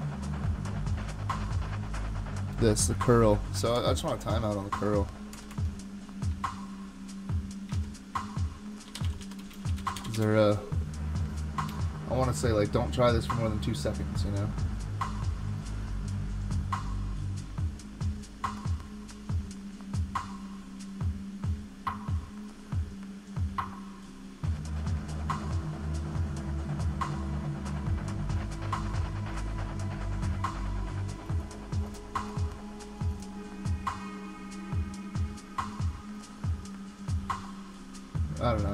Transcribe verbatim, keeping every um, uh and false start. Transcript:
this, the curl. So I just want a timeout on the curl. Is there a... I want to say, like, don't try this for more than two seconds, you know? I don't know.